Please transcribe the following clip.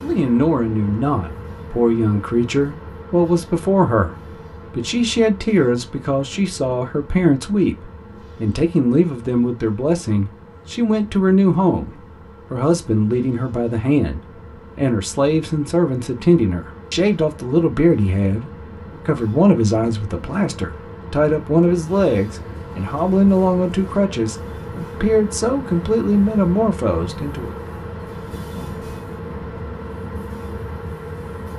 Leonora knew not, poor young creature, what was before her, but she shed tears because she saw her parents weep, and taking leave of them with their blessing, she went to her new home, her husband leading her by the hand, and her slaves and servants attending her. She shaved off the little beard he had, covered one of his eyes with a plaster, tied up one of his legs, and hobbling along on 2 crutches, appeared so completely metamorphosed into